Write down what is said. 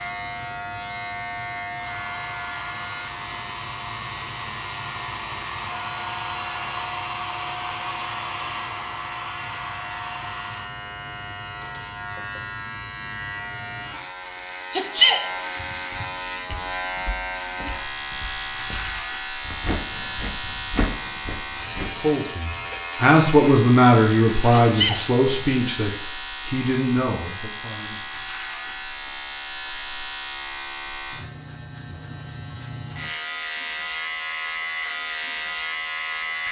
하쭈! Colson. Asked what was the matter, he replied with a slow speech that he didn't know at the time.